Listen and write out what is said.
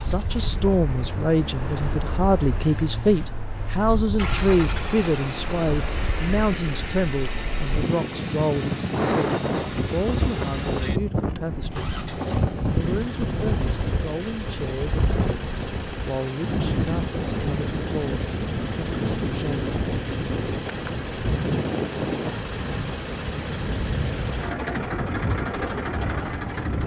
Such a storm was raging that he could hardly keep his feet. Houses and trees quivered and swayed, the mountains trembled, and the rocks rolled into the sea. The walls were hung with beautiful tapestries. The rooms were furnished with golden chairs and tables, while rich carpets covered the floors of crystal chandeliers.